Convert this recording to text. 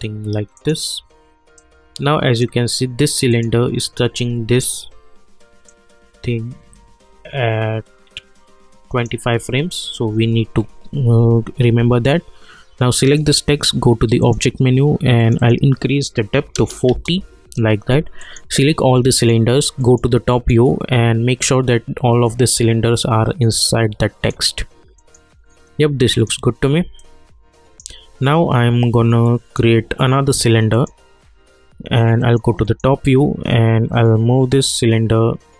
something like this. Now as you can see, this cylinder is touching this thing at 25 frames, so we need to remember that. Now select this text, go to the object menu, and I'll increase the depth to 40, like that. Select all the cylinders, go to the top view and make sure that all of the cylinders are inside the text. Yep, this looks good to me. Now I'm gonna create another cylinder, and I'll go to the top view and I'll move this cylinder